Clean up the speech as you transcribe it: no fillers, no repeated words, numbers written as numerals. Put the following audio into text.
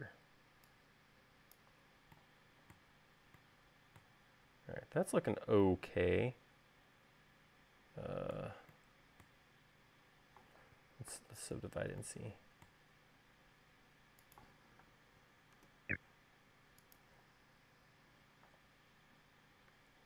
All right, that's looking okay. Let's subdivide and see.